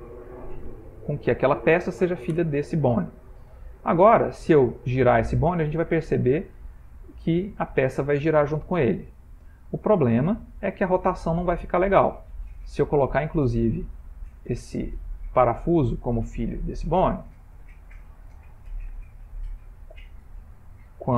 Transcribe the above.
com que aquela peça seja filha desse bone. Agora, se eu girar esse bone, a gente vai perceber que a peça vai girar junto com ele. O problema é que a rotação não vai ficar legal. Se eu colocar, inclusive, esse parafuso como filho desse bone,